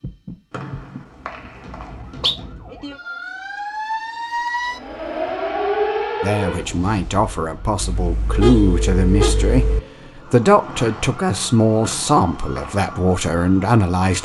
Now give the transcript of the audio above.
There, which might offer a possible clue to the mystery. The doctor took a small sample of that water and analysed